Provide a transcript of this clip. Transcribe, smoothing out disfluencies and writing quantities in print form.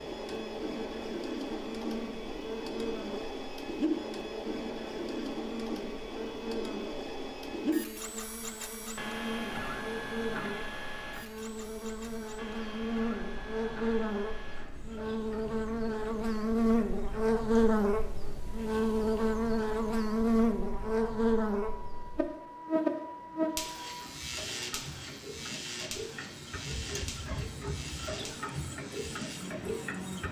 (no speech)